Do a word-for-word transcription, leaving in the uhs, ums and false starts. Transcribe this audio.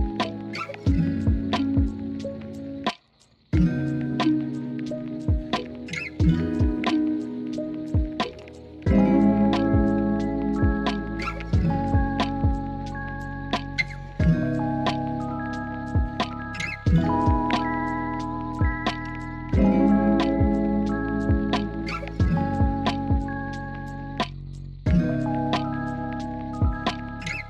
(no speech)